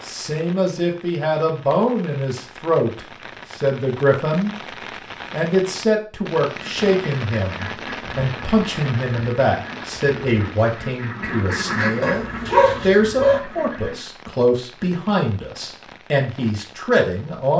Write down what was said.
"Same as if he had a bone in his throat," said the Griffin, and it set to work shaking him and punching him in the back. Said a whiting to a snail, "There's a porpoise close behind us, and he's treading on